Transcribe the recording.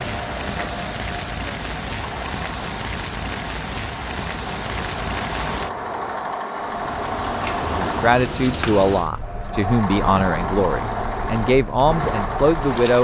Gratitude to Allah, to whom be honor and glory, and gave alms and clothed the widow